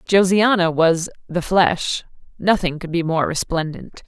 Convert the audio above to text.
Josiana was the flesh. Nothing could be more resplendent.